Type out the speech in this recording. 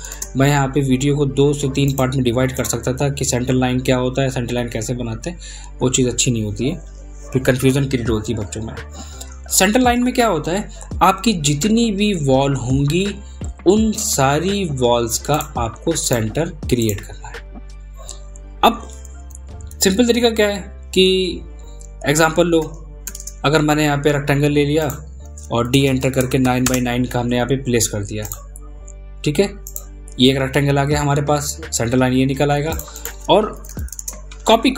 मैं यहाँ पे वीडियो को 2 से 3 पार्ट में डिवाइड कर सकता था कि सेंटर लाइन क्या होता है, सेंटर लाइन कैसे बनाते हैं, वो चीज़ अच्छी नहीं होती है, फिर कन्फ्यूज़न क्रिएट होती है बच्चों में। सेंटर लाइन में क्या होता है, आपकी जितनी भी वॉल होंगी उन सारी वॉल्स का आपको सेंटर क्रिएट करना है। अब सिंपल तरीका क्या है कि एग्जांपल लो, अगर मैंने यहाँ पे रेक्टेंगल ले लिया और डी एंटर करके 9x9 का हमने यहाँ पे प्लेस कर दिया, ठीक है, ये एक रेक्टेंगल आ गया हमारे पास, सेंटर लाइन ये निकल आएगा। और कॉपी